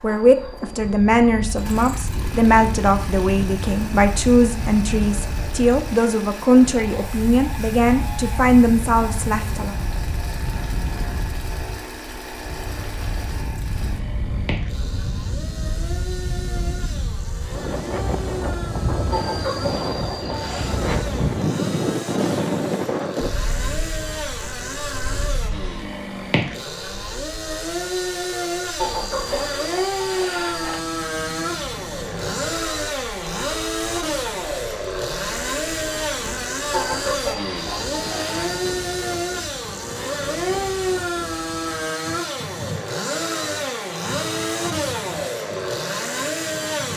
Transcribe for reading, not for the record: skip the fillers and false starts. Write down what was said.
wherewith, after the manners of mobs, they melted off the way they came, by 2s and 3s, till those of a contrary opinion began to find themselves left alone.